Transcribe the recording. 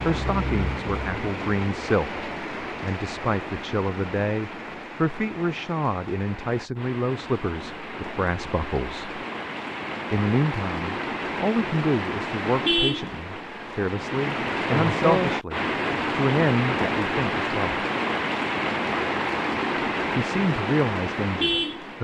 Her stockings were apple-green silk, and despite the chill of the day, her feet were shod in enticingly low slippers with brass buckles. In the meantime, all we can do is to work patiently, fearlessly, and unselfishly to an end that we think is right. He seemed to realize danger.